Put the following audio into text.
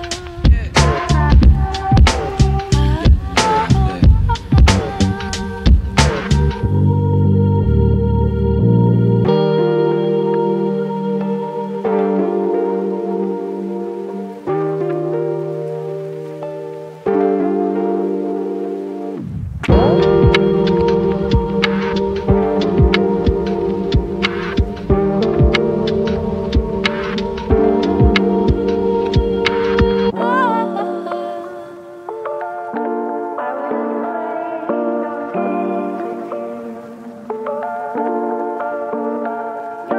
(no speech)